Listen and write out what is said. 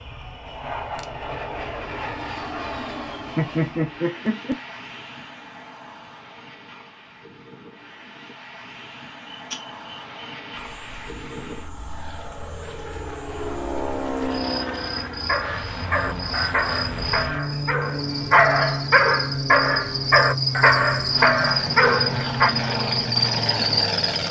(no speech)